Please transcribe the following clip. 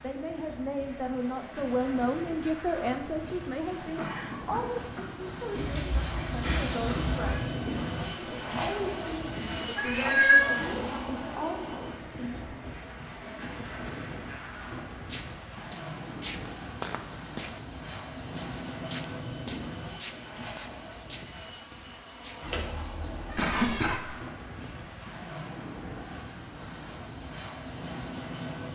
They may have names that are not so well known, and yet their ancestors may have been almost historically just as many as those in France. It always seems to me that the ranking of lists is almost inevitable.